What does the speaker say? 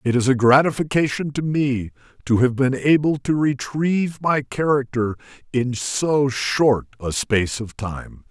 It is a gratification to me to have been able to retrieve my character in so short a space of time.